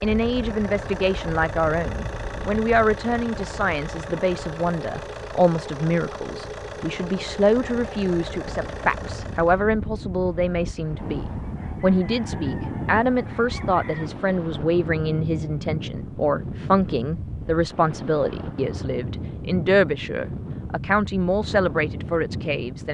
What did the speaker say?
In an age of investigation like our own, when we are returning to science as the base of wonder, almost of miracles, we should be slow to refuse to accept facts, however impossible they may seem to be. When he did speak, Adam at first thought that his friend was wavering in his intention, or funking, the responsibility. He has lived in Derbyshire, a county more celebrated for its caves than